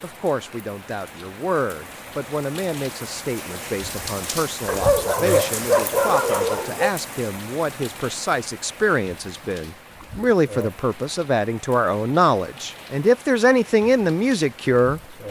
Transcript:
Of course, we don't doubt your word, but when a man makes a statement based upon personal observation, it is profitable to ask him what his precise experience has been, merely for the purpose of adding to our own knowledge. And if there's anything in the music cure,